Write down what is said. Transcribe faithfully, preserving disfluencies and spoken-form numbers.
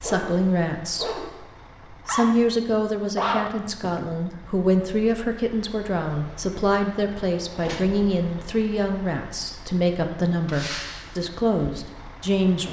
Suckling rats. Some years ago there was a cat in Scotland who, when three of her kittens were drowned, supplied their place by bringing in three young rats to make up the number. Disclosed, James